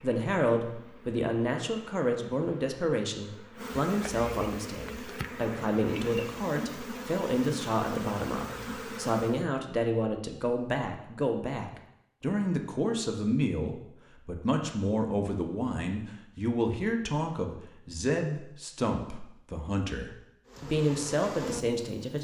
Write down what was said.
Then Harold, with the unnatural courage born of desperation, flung himself on the step, and climbing into the cart, fell in the straw at the bottom of it, sobbing out that he wanted to go back, go back. During the course of the meal, but much more over the wine, you will hear talk of Zeb Stump, the hunter. Being himself at the same stage of